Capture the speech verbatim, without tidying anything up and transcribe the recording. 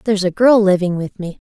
There's a girl living with me.